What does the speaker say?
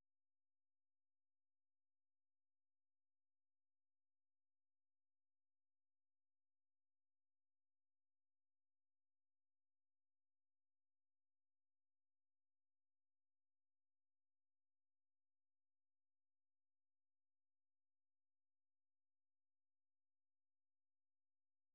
(no speech)